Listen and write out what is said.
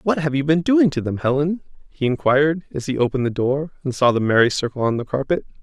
"What have you been doing to them, Helen?" he inquired as he opened the door and saw the merry circle on the carpet.